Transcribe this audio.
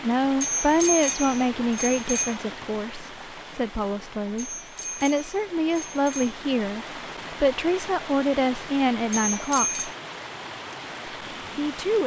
"No, 5 minutes won't make any great difference, of course," said Paula slowly, "and it certainly is lovely here, but Teresa ordered us in at 9 o'clock." "Me too.